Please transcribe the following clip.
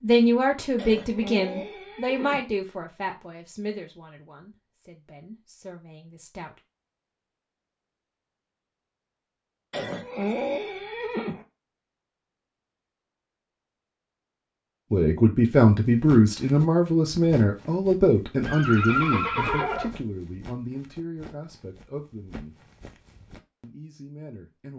Then you are too big to begin, though you might do for a fat boy if Smithers wanted one," said Ben, surveying the stout leg would be found to be bruised in a marvelous manner all about and under the knee, and particularly on the interior aspect of the knee. An easy manner, and